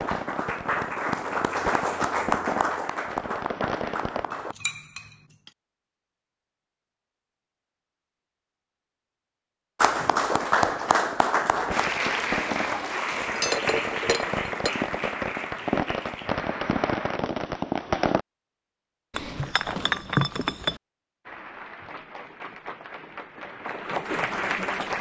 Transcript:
(no speech)